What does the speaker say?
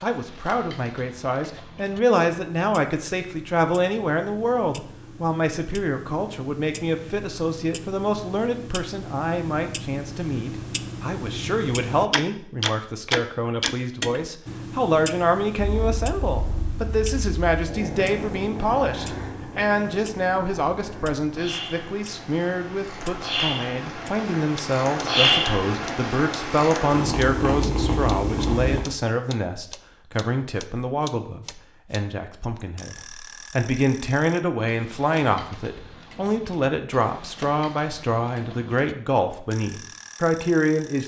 I was proud of my great size, and realized that now I could safely travel anywhere in the world, while my superior culture would make me a fit associate for the most learned person I might chance to meet. "I was sure you would help me," remarked the Scarecrow in a pleased voice. "How large an army can you assemble? But this is His Majesty's day for being polished, and just now his august presence is thickly smeared with Putz's pomade." Finding themselves thus opposed, the birds fell upon the Scarecrow's straw which lay at the center of the nest, covering Tip and the Wogglebug and Jack's Pumpkinhead, and began tearing it away and flying off with it, only to let it drop straw by straw into the great gulf beneath. Criterion is